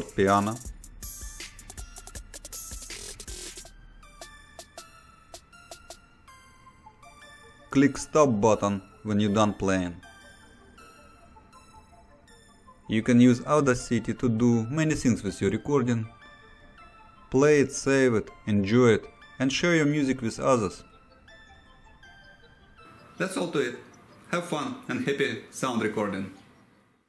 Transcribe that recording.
Piano. Click stop button when you're done playing. You can use Audacity to do many things with your recording. Play it, save it, enjoy it, and share your music with others. That's all to it. Have fun and happy sound recording.